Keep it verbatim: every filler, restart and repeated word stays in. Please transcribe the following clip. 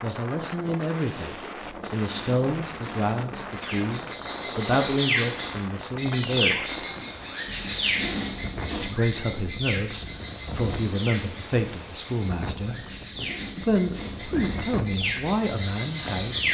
There's a lesson in everything, in the stones, the grass, the trees, the babbling brooks, and the singing birds. To brace up his nerves, for he remembered the fate of the schoolmaster, "Then please tell me why a man has